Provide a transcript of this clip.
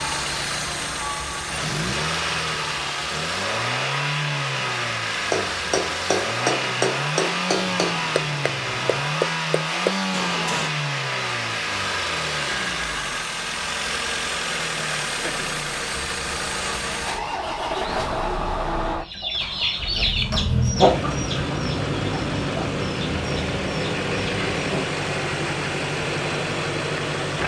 (no speech)